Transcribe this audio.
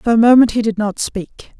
For a moment he did not speak.